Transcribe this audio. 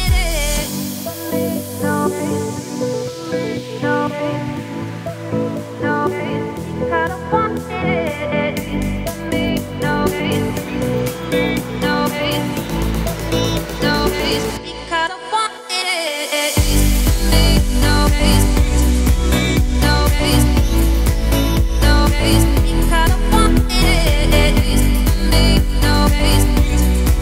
(no speech)